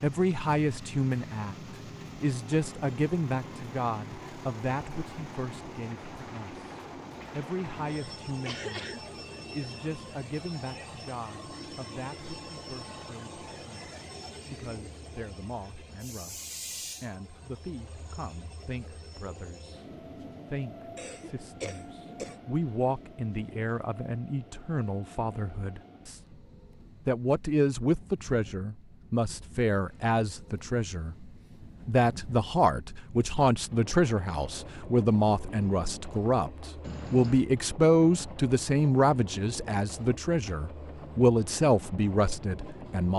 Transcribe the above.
Every highest human act is just a giving back to God of that which He first gave to us. Every highest human act is just a giving back to God of that which He first gave to us. Because there the moth and rust and the thief come. Think, brothers. Think, sisters. We walk in the air of an eternal fatherhood. That what is with the treasure must fare as the treasure. That the heart, which haunts the treasure house where the moth and rust corrupt, will be exposed to the same ravages as the treasure, will itself be rusted and